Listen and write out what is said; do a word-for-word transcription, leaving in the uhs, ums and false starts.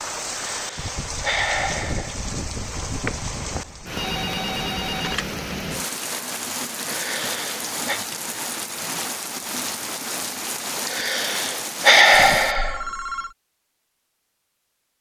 (no speech)